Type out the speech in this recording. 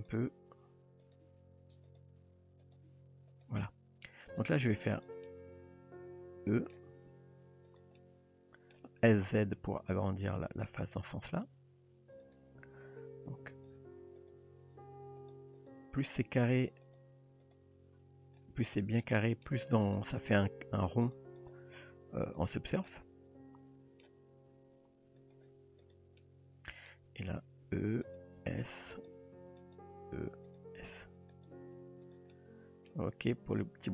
un peu. Voilà. Donc là je vais faire E. SZ pour agrandir la face dans ce sens-là. Donc, plus c'est carré, plus c'est bien carré, plus ça fait un rond en subsurf. Et là, E, S, E, S. Ok, pour le petit